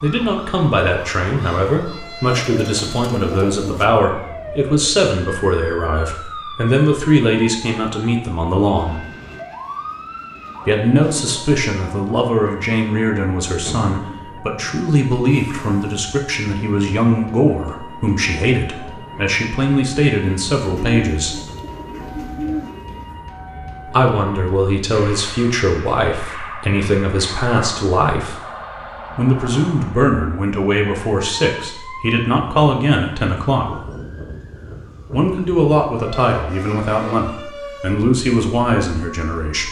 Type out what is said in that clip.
They did not come by that train, however, much to the disappointment of those at the Bower. It was 7 before they arrived, and then the 3 ladies came out to meet them on the lawn. Yet no suspicion that the lover of Jane Reardon was her son, but truly believed from the description that he was young Gore, whom she hated, as she plainly stated in several pages. I wonder, will he tell his future wife anything of his past life? When the presumed Bernard went away before 6, he did not call again at 10 o'clock. One can do a lot with a title even without money, and Lucy was wise in her generation.